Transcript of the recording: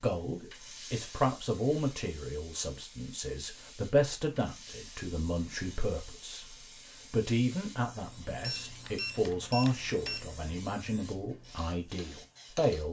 Gold is perhaps of all material substances the best adapted to the monetary purpose, but even at that best it falls far short of an imaginable ideal.